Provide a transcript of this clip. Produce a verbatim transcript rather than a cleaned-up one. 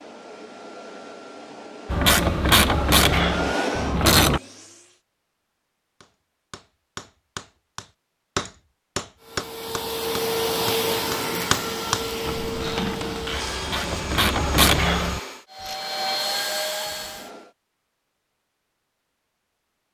(no speech)